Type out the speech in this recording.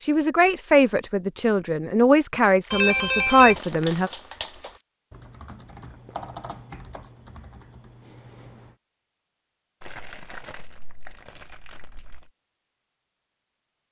She was a great favourite with the children and always carried some little surprise for them in her.